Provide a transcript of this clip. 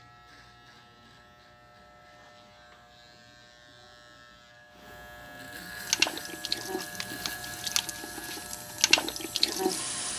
(no speech)